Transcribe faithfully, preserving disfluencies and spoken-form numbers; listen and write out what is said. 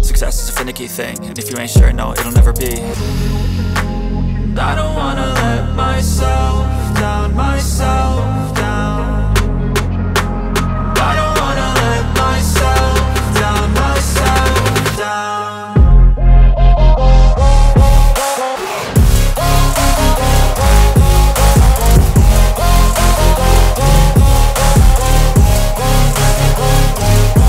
Success is a finicky thing, and if you ain't sure, no, it'll never be. I don't wanna let myself down, myself down. I don't wanna let myself down, myself down.